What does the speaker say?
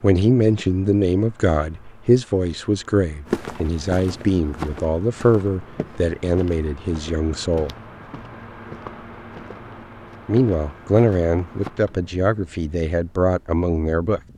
When he mentioned the name of God, his voice was grave, and his eyes beamed with all the fervor that animated his young soul. Meanwhile, Glenarvan looked up a geography they had brought among their book.